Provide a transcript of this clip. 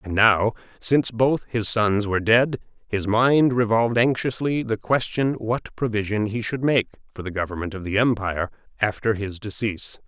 And now, since both his sons were dead, his mind revolved anxiously the question what provision he should make for the government of the empire after his decease.